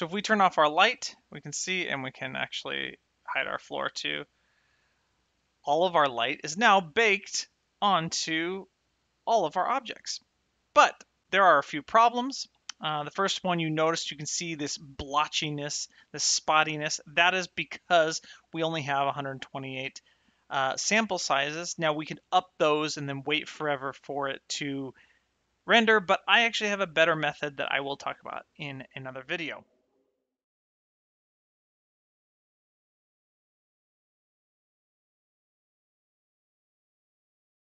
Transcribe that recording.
So if we turn off our light, we can see, and we can actually hide our floor too. All of our light is now baked onto all of our objects. But there are a few problems. The first one you noticed, you can see this blotchiness, this spottiness. That is because we only have 128 sample sizes. Now we could up those and then wait forever for it to render, but I actually have a better method that I will talk about in another video.